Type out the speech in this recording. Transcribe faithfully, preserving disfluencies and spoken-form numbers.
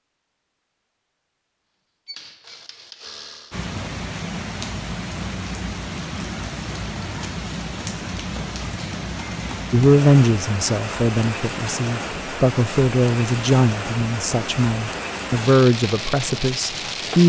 He revenges himself for a benefit received. Barkilphedro was a giant among such men, the verge of a precipice,